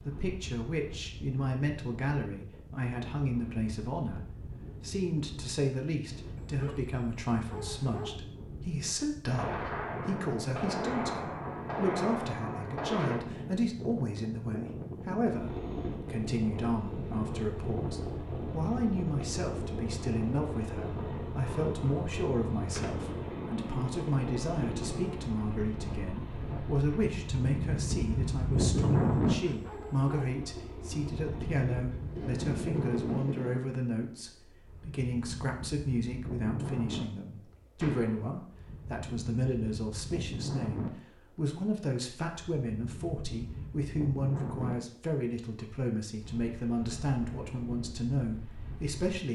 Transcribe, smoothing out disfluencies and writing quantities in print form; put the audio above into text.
The picture which, in my mental gallery, I had hung in the place of honour, seemed, to say the least, to have become a trifle smudged. He is so dull. He calls her his daughter, looks after her like a child, and is always in the way. However, continued Armand after a pause, while I knew myself to be still in love with her, I felt more sure of myself, and part of my desire to speak to Marguerite again was a wish to make her see that I was stronger than she. Marguerite, seated at the piano, let her fingers wander over the notes, beginning scraps of music without finishing them. Duvernois, that was the milliner's auspicious name, was one of those fat women of 40 with whom one requires very little diplomacy to make them understand what one wants to know, especially